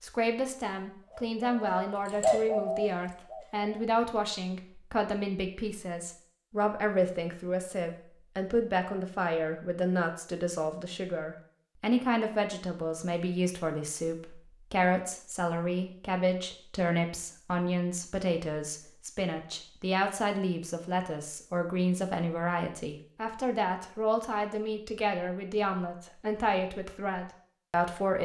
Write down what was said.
Scrape the stem, clean them well in order to remove the earth, and without washing, cut them in big pieces. Rub everything through a sieve and put back on the fire with the nuts to dissolve the sugar. Any kind of vegetables may be used for this soup. Carrots, celery, cabbage, turnips, onions, potatoes, spinach, the outside leaves of lettuce or greens of any variety. After that, roll tight the meat together with the omelette and tie it with thread. About 4